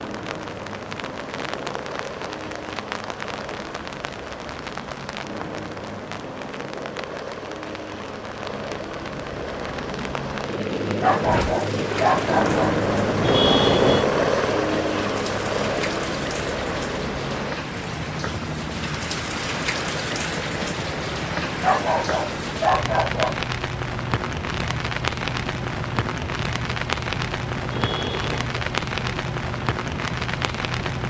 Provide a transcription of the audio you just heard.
(no speech)